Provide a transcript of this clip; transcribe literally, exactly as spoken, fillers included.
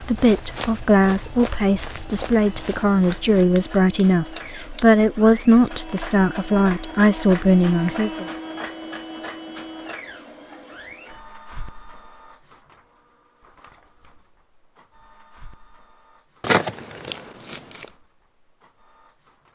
The bit of glass or paste displayed to the coroner's jury was bright enough, but it was not the star of light I saw burning on her head.